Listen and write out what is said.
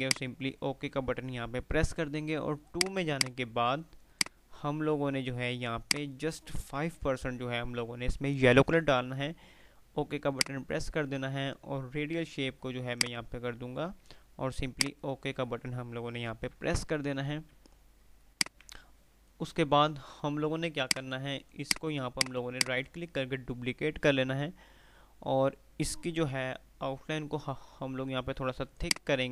Simply okay का button यहाँ पे प्रेस कर देंगे और 2 में जाने के बाद हम लोगों ने जो है यहाँ पे जस्ट 5% जो है हम लोगों ने इसमें येलो कलर डालना है। ओके का बटन प्रेस कर देना है और रेडियल शेप को जो है मैं यहाँ पे कर दूंगा और सिंपली ओके का बटन हम लोगों ने यहाँ पे प्रेस कर देना है। उसके बाद हम लोगों ने क्या करना है, इसको यहाँ पर हम लोगों ने राइट क्लिक करके डुप्लीकेट कर लेना है और इसकी जो है आउटलाइन को हम लोग यहाँ पे थोड़ा सा थिक करेंगे।